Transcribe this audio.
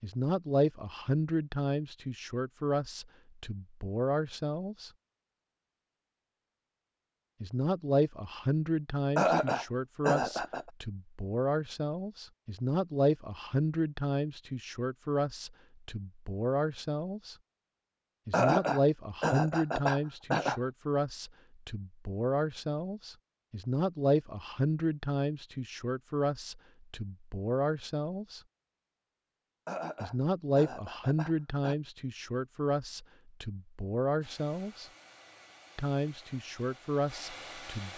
Is not life 100 times too short for us to bore ourselves? Is not life 100 times too short for us to bore ourselves? Is not life 100 times too short for us to bore ourselves? Is not life 100 times too short for us to bore ourselves? Is not life 100 times too short for us to bore ourselves? Is not life 100 times too short for us to bore ourselves? Times too short for us to